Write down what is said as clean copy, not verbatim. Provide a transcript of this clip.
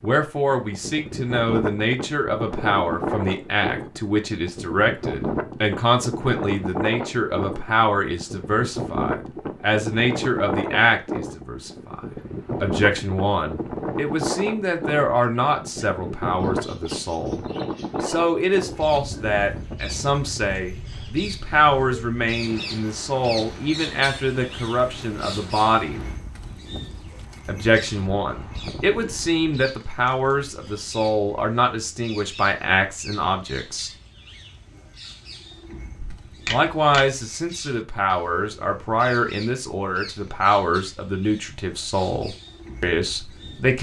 Wherefore we seek to know the nature of a power from the act to which it is directed, and consequently the nature of a power is diversified, as the nature of the act is diversified. Objection 1. It would seem that there are not several powers of the soul. So it is false that, as some say, these powers remain in the soul even after the corruption of the body. Objection 1. It would seem that the powers of the soul are not distinguished by acts and objects. Likewise, the sensitive powers are prior in this order to the powers of the nutritive soul.